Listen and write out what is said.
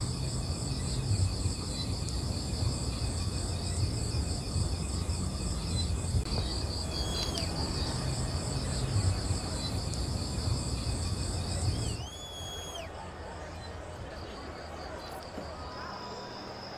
(no speech)